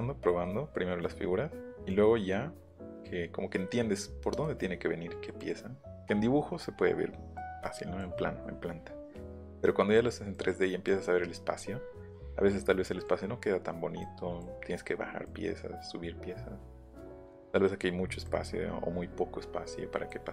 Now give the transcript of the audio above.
probando primero las figuras y luego ya que como que entiendes por dónde tiene que venir qué pieza. Que en dibujo se puede ver fácil, ¿no? En plano, en planta. Pero cuando ya lo haces en 3D y empiezas a ver el espacio, a veces tal vez el espacio no queda tan bonito, tienes que bajar piezas, subir piezas. Tal vez aquí hay mucho espacio o muy poco espacio para que